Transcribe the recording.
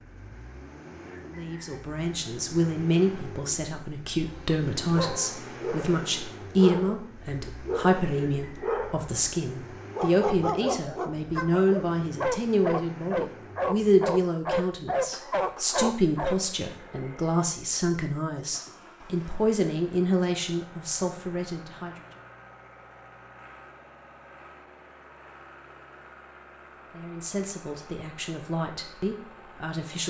Leaves or branches will in many people set up an acute dermatitis with much edema and hyperemia of the skin. The opium eater may be known by his attenuated body, withered yellow countenance, stooping posture, and glassy sunken eyes. In poisoning, inhalation of sulphuretted hydrogen. They are insensible to the action of light, artificial